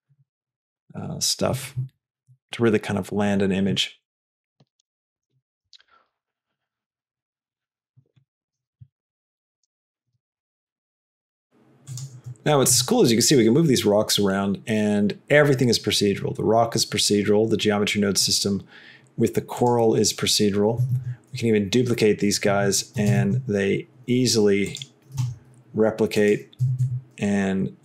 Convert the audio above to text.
stuff to really kind of land an image. Now what's cool is you can see we can move these rocks around and everything is procedural. The rock is procedural, the geometry node system with the coral is procedural. We can even duplicate these guys and they easily replicate and